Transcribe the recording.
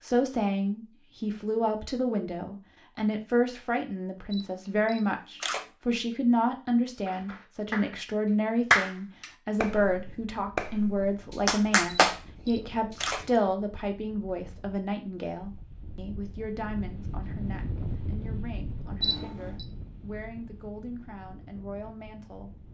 So saying, he flew up to the window, and at first frightened the princess very much, for she could not understand such an extraordinary thing as a bird who talked in words like a man, yet kept still the piping voice of a nightingale. With your diamonds on her neck, and your ring on her finger, wearing the golden crown and royal mantle,